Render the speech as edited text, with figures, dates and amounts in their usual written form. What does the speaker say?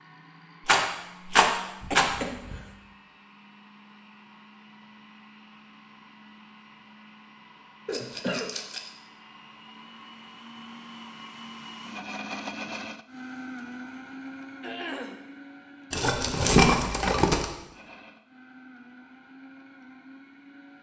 (no speech)